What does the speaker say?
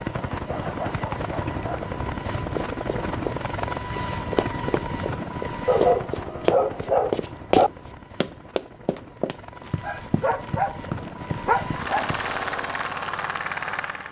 (no speech)